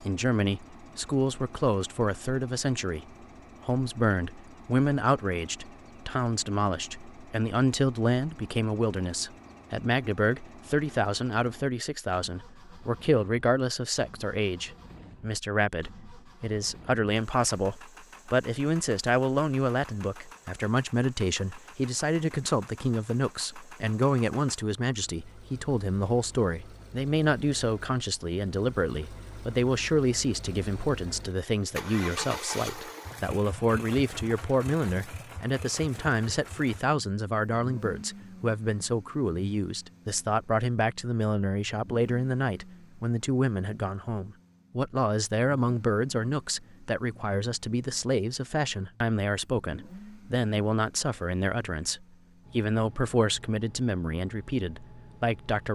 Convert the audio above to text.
In Germany, schools were closed for a third of a century. Homes burned, women outraged, towns demolished, and the untilled land became a wilderness. At Magdeburg, 30,000 out of 36,000 were killed regardless of sex or age. Mr. Rapid, it is utterly impossible, but if you insist, I will loan you a Latin book. After much meditation, he decided to consult the King of the Knooks, and going at once to His Majesty, he told him the whole story. They may not do so consciously and deliberately, but they will surely cease to give importance to the things that you yourself slight. That will afford relief to your poor milliner, and at the same time set free thousands of our darling birds who have been so cruelly used. This thought brought him back to the millinery shop later in the night, when the two women had gone home. What law is there among birds or knooks that requires us to be the slaves of fashion? Time they are spoken, then they will not suffer in their utterance, even though perforce committed to memory and repeated, like Dr.